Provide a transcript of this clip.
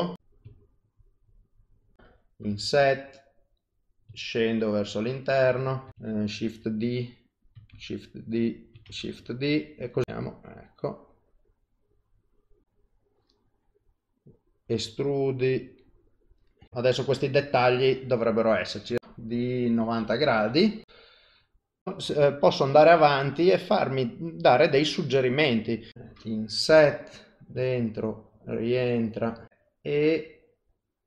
inset, scendo verso l'interno, shift D, shift D, shift D e così andiamo, ecco, estrudi. Adesso questi dettagli dovrebbero esserci di 90 gradi. Posso andare avanti e farmi dare dei suggerimenti. Inset, dentro rientra e